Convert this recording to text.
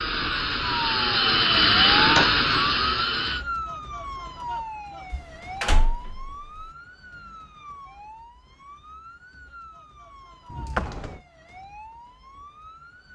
(no speech)